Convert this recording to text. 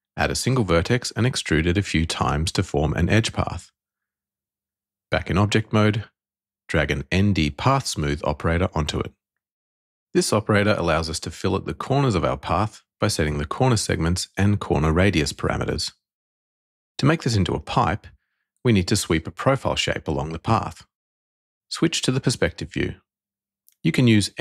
Add a single vertex and extrude it a few times to form an edge path. Back in object mode, drag an ND Path Smooth operator onto it. This operator allows us to fillet the corners of our path by setting the corner segments and corner radius parameters. To make this into a pipe, we need to sweep a profile shape along the path. Switch to the perspective view. You can use